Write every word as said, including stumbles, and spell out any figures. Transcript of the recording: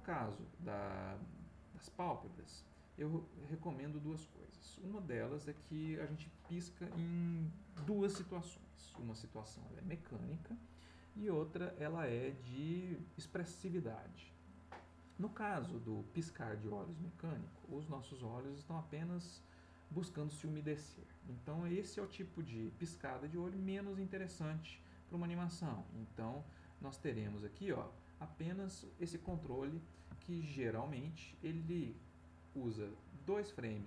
No caso da, das pálpebras, eu recomendo duas coisas. Uma delas é que a gente pisca em duas situações. Uma situação ela é mecânica e outra ela é de expressividade. No caso do piscar de olhos mecânico, os nossos olhos estão apenas buscando se umedecer. Então esse é o tipo de piscada de olho menos interessante para uma animação. Então nós teremos aqui ó, apenas esse controle que geralmente ele usa dois frames